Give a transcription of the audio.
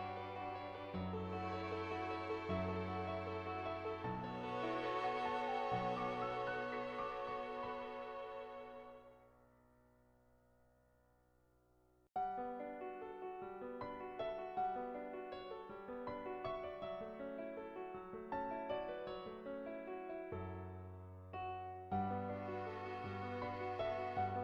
(no speech)